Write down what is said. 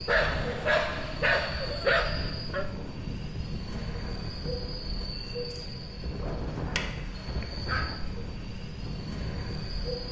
(no speech)